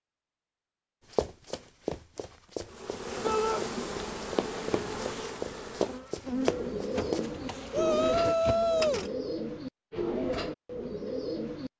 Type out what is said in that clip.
(no speech)